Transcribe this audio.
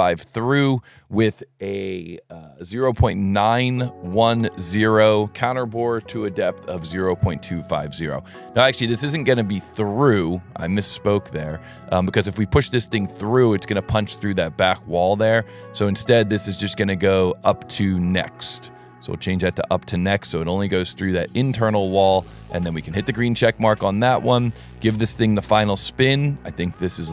0.95 through with a 0.910 counterbore to a depth of 0.250. Now, actually, this isn't going to be through. I misspoke there because if we push this thing through, it's going to punch through that back wall there. So instead, this is just going to go up to next. So we'll change that to up to next, so it only goes through that internal wall, and then we can hit the green check mark on that one, give this thing the final spin. I think this is